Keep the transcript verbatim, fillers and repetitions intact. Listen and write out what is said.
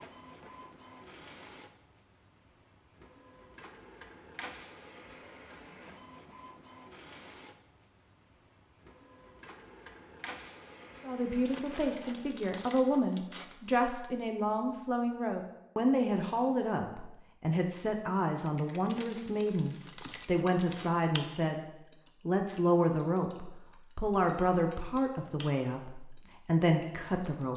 The beautiful face and figure of a woman dressed in a long flowing robe. When they had hauled it up and had set eyes on the wondrous maidens, they went aside and said, "Let's lower the rope, pull our brother part of the way up, and then cut the rope."